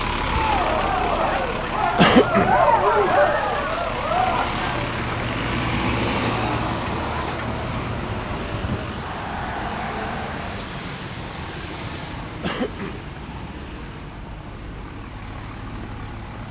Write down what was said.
(no speech)